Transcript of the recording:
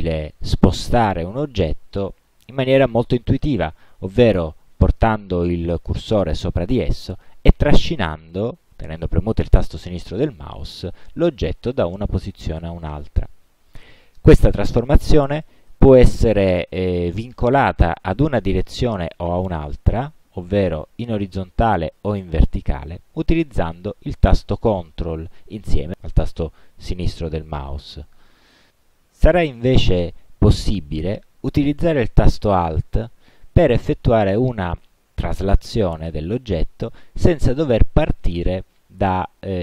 possibile spostare un oggetto in maniera molto intuitiva, ovvero portando il cursore sopra di esso e trascinando, tenendo premuto il tasto sinistro del mouse, l'oggetto da una posizione a un'altra. Questa trasformazione può essere vincolata ad una direzione o a un'altra, ovvero in orizzontale o in verticale, utilizzando il tasto CTRL insieme al tasto sinistro del mouse. Sarà invece possibile utilizzare il tasto ALT per effettuare una traslazione dell'oggetto senza dover partire da